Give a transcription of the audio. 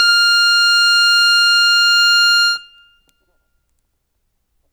(no speech)